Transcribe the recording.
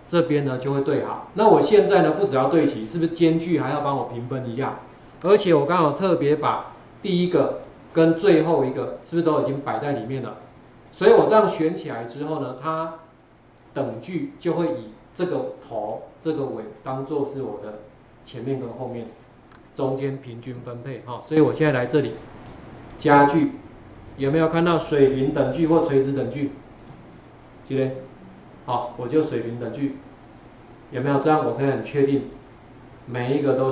这边呢就会对好。那我现在呢不只要对齐，是不是间距还要帮我平分一下？而且我刚好特别把第一个跟最后一个是不是都已经摆在里面了？所以我这样选起来之后呢，它等距就会以这个头、这个尾当做是我的前面跟后面中间平均分配哈。所以我现在来这里加距，有没有看到水平等距或垂直等距？记得，好，我就水平等距，有没有？这样我可以很确定每一个都